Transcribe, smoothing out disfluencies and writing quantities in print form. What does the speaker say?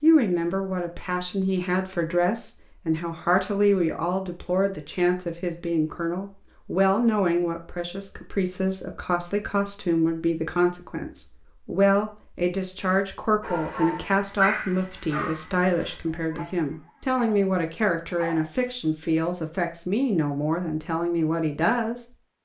You remember what a passion he had for dress, and how heartily we all deplored the chance of his being colonel, well knowing what precious caprices of costly costume would be the consequence. Well, a discharged corporal in a cast-off mufti is stylish compared to him. Telling me what a character in a fiction feels affects me no more than telling me what he does.